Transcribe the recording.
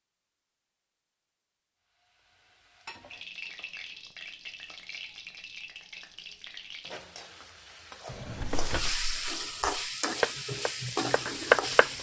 (no speech)